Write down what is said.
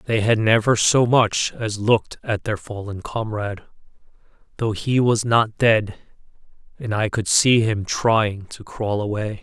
They had never so much as looked at their fallen comrade, though he was not dead, and I could see him trying to crawl away.